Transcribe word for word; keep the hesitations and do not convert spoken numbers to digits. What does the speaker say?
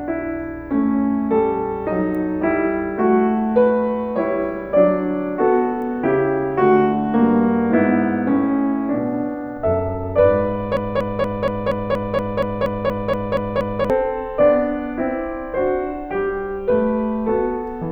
(no speech)